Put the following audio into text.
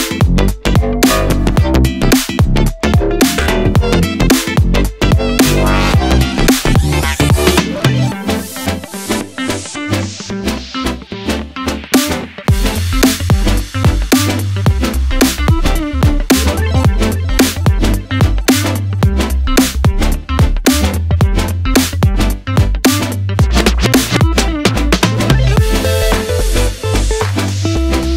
(no speech)